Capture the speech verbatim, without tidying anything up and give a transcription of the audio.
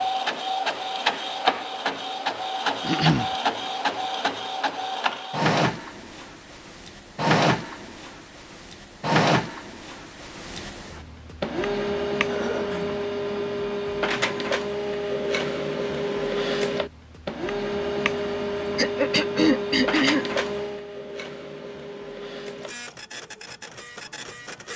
(no speech)